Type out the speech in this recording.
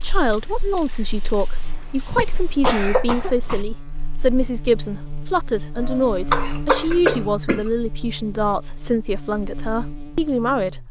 Child, what nonsense you talk. You quite confused me with being so silly, said Mrs. Gibson, fluttered and annoyed, as she usually was with the Lilliputian darts Cynthia flung at her. Legally married,